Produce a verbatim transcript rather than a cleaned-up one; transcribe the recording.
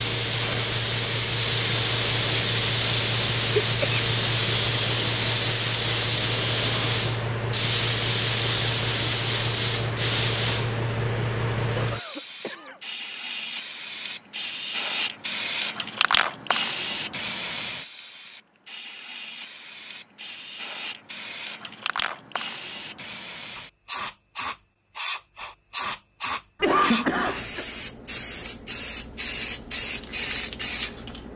(no speech)